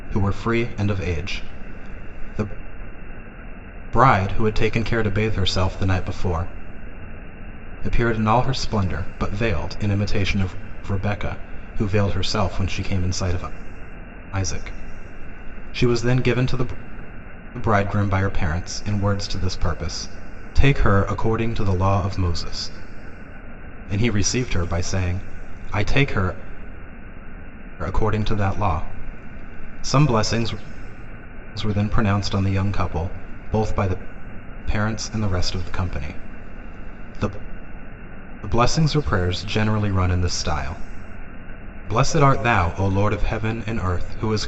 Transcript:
who were free and of age. The bride, who had taken care to bathe herself the night before, appeared in all her splendor, but veiled, in imitation of Rebekah, who veiled herself when she came in sight of Isaac. She was then given to the bridegroom by her parents, in words to this purpose: "Take her according to the law of Moses." And he received her by saying, "I take her according to that law." Some blessings were then pronounced on the young couple, both by the parents and the rest of the company. The blessings or prayers generally run in this style: "Blessed art thou, O Lord of heaven and earth, who is